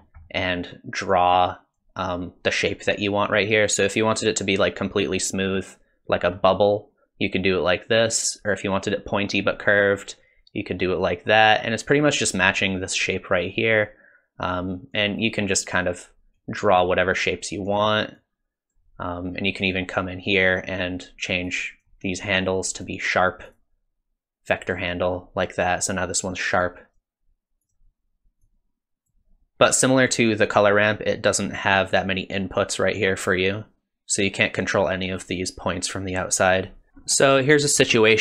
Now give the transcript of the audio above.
and draw the shape that you want right here. So if you wanted it to be like completely smooth, like a bubble, you could do it like this, or if you wanted it pointy but curved, you could do it like that. And it's pretty much just matching this shape right here. And you can just kind of draw whatever shapes you want. And you can even come in here and change these handles to be sharp, vector handle like that. So now this one's sharp. But similar to the color ramp, it doesn't have that many inputs right here for you. So you can't control any of these points from the outside. So here's a situation